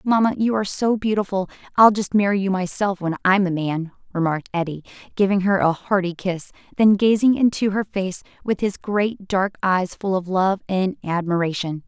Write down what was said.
"Mama, you are so beautiful. I'll just marry you myself when I'm the man," remarked Eddie, giving her a hearty kiss, then gazing into her face with his great dark eyes full of love and admiration.